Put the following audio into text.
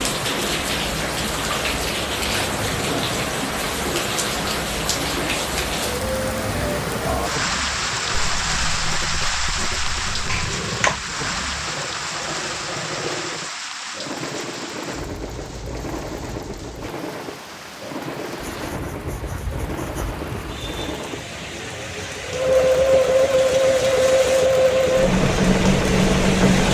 (no speech)